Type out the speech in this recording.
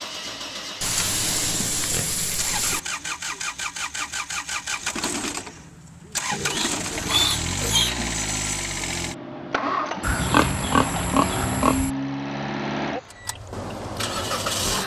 (no speech)